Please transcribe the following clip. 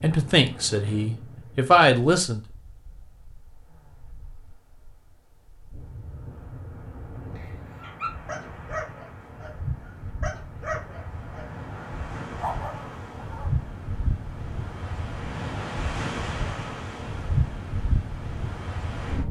"And to think," said he, "if I had listened."